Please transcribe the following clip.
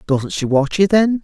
Doesn't she watch you then?